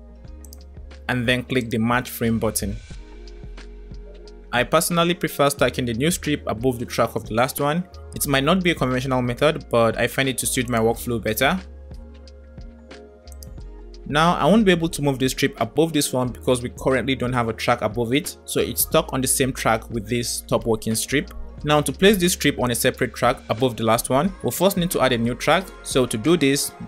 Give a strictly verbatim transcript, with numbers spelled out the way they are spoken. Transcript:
and then click the match frame button. I personally prefer stacking the new strip above the track of the last one. It might not be a conventional method, but I find it to suit my workflow better. Now I won't be able to move this strip above this one because we currently don't have a track above it, so it's stuck on the same track with this top working strip. Now to place this strip on a separate track above the last one, we'll first need to add a new track. So to do this,